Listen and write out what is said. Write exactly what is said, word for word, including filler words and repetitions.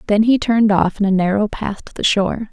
Then he turned off in a narrow path to the shore.